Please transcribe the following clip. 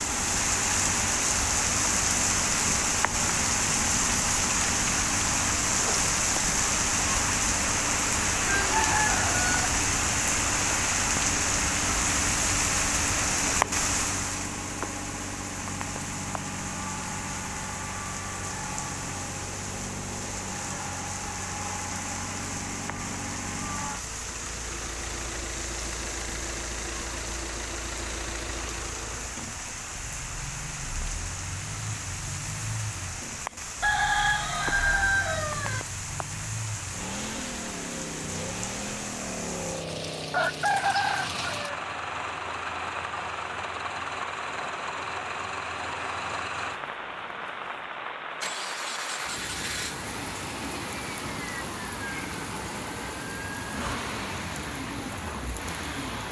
(no speech)